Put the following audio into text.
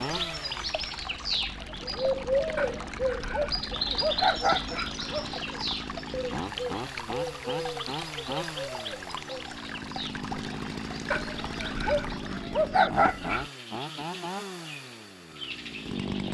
(no speech)